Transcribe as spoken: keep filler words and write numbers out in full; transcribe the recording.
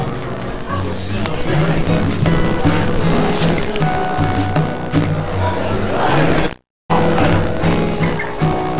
(no speech)